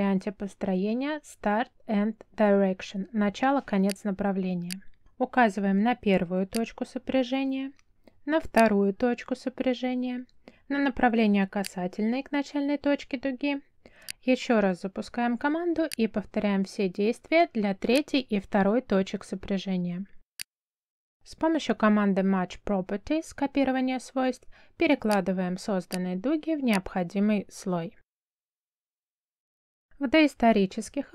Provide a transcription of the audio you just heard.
варианте построения Start and Direction, начало-конец направления. Указываем на первую точку сопряжения, на вторую точку сопряжения, на направление касательной к начальной точке дуги. Еще раз запускаем команду и повторяем все действия для третьей и второй точек сопряжения. С помощью команды Match Properties, копирование свойств, перекладываем созданные дуги в необходимый слой. В доисторических